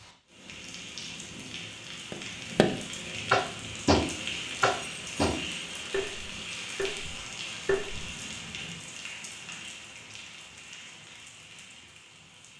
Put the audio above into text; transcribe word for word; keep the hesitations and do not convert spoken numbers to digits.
(no speech)